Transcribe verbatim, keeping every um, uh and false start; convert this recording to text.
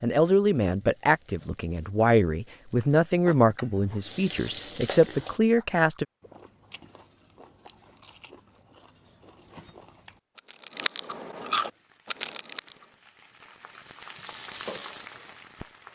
An elderly man, but active-looking and wiry, with nothing remarkable in his features, except the clear cast of